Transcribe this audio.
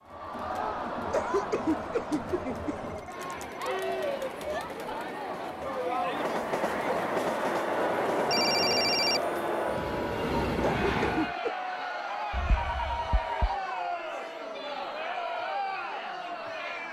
(no speech)